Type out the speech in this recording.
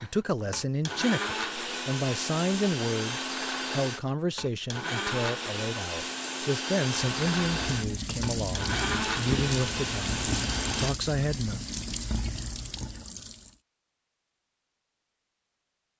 took a lesson in Chineke, and by signs and words held conversation until a late hour. Just then some Indian canoes came along, moving with the tide. Talks I had none.